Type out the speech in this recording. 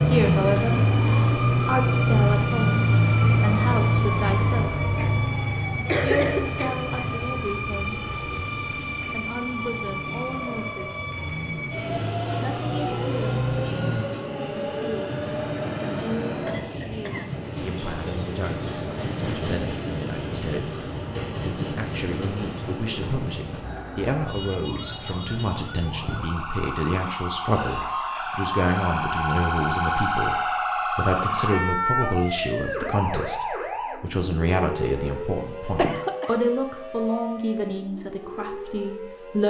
Here, however, art thou at home, and house with thyself. Here didst thou utter everything, and unbosom all motives. Nothing is here assumed to conceal and you plan chances are sometimes better in the United States, since it actually removes the wish of publishing them. The error arose from too much attention being paid to the actual struggle that was going on between the nobles and the people, without considering the probable issue of the contest, which was in reality the important point. Or they look for long evenings at the crafty,